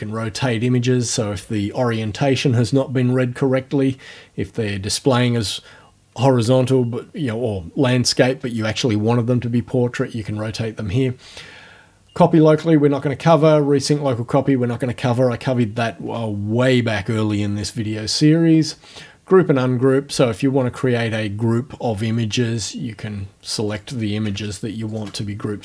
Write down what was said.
can rotate images, so if the orientation has not been read correctly, if they're displaying as horizontal, but or landscape, but you actually wanted them to be portrait, you can rotate them here. Copy locally, we're not going to cover. Resync local copy, we're not going to cover. I covered that way back early in this video series. Group and ungroup, so if you want to create a group of images, you can select the images that you want to be grouped